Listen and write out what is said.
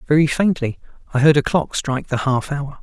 Very faintly, I heard a clock strike the half hour.